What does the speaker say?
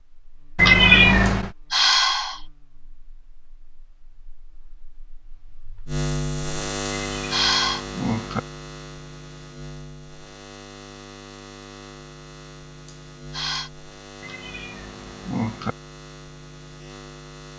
Ok. Ok.